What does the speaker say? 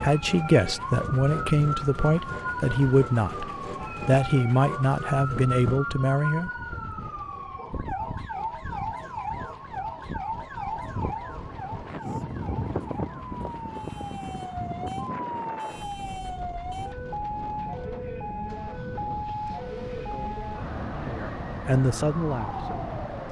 Had she guessed that when it came to the point that he would not, that he might not have been able to marry her? And the sudden lapse